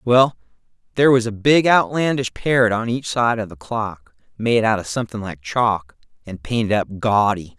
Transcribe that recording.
Well, there was a big outlandish parrot on each side of the clock, made out of something like chalk and painted up gaudy.